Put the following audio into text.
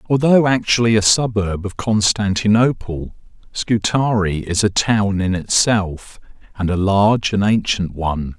Although actually a suburb of Constantinople, Scutari is a town in itself, and a large and ancient one.